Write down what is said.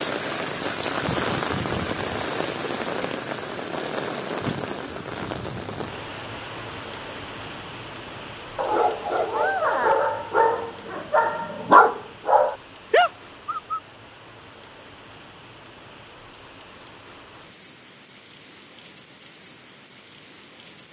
(no speech)